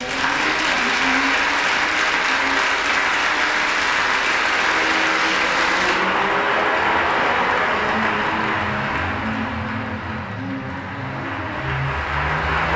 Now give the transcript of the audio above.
(no speech)